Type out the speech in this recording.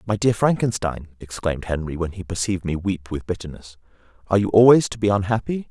"My dear Frankenstein," exclaimed Henry when he perceived me weep with bitterness, "are you always to be unhappy?